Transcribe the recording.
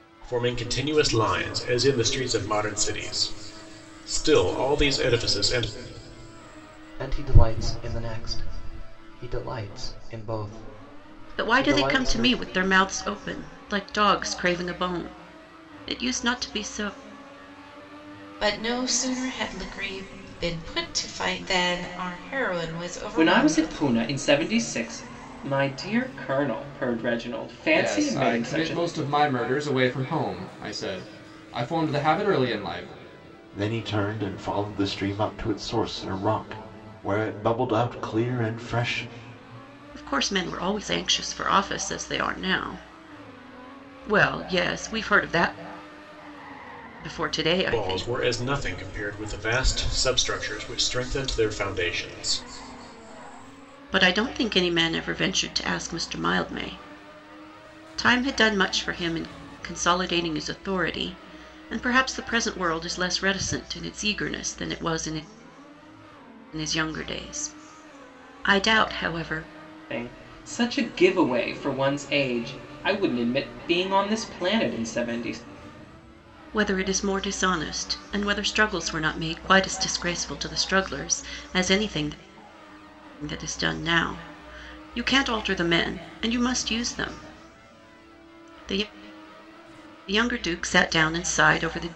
forming continuous lines as in the streets of modern cities. Still, all these edifices and he delights in the next. He delights in both. But why do they come to me with their mouths open, like dogs craving a bone? It used not to be so. But no sooner had Legree been put to fight than our heroine was overwhelmed. When I was at Poona in '76, my dear Colonel, purred Reginald, fancy admitting such a... Yes, I commit most of my murders away from home, I said. I formed the habit early in life. Then he turned and followed the stream up to its source in a rock, where it bubbled out clear and fresh. Of course men were always anxious for office as they are now. Well, yes, we've heard of that before today, I think. Balls were as nothing compared with the vast substructures which strengthened their foundations. But I don't think any man ever ventured to ask Mr. Mildmay. Time had done much for him in consolidating his authority, and perhaps the present world is less reticent in its eagerness than it was in his younger days. I doubt, however... Such a giveaway for one's age. I wouldn't admit being on this planet in '70s. Whether it is more dishonest, and whether struggles were not made quite as disgraceful to the strugglers as anything that is done now. You can't alter the men, and you must use them. The younger Duke sat down and sighed over the